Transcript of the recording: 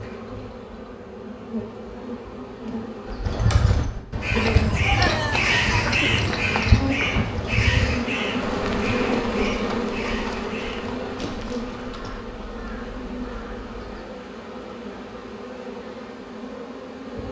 (no speech)